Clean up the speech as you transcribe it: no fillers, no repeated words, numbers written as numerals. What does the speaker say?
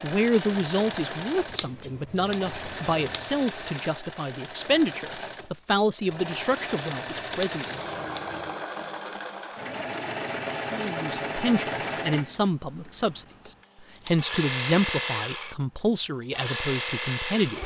where the result is worth something, but not enough by itself to justify the expenditure. The fallacy of the destruction of wealth is present in use of pensions and in some public subsidies. Hence, to exemplify compulsory as opposed to competitive